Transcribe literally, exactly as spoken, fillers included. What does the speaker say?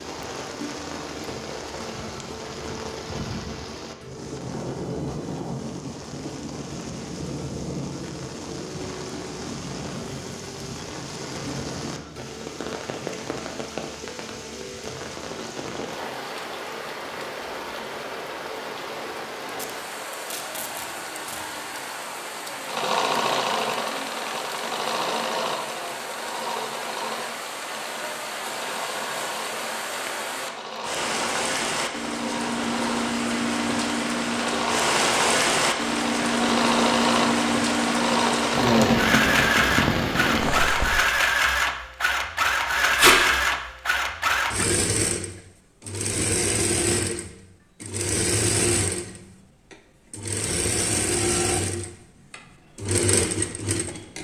(no speech)